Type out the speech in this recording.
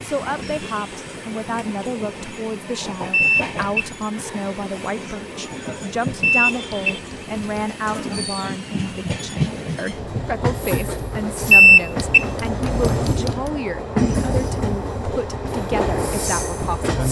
So up they hopped, and without another look towards the shadow, out on the snow by the white birch, jumped down the hole, and ran out of the barn into the kitchen. Freckled-faced and snub-nosed, and he looked jollier than the other two put together, if that were possible.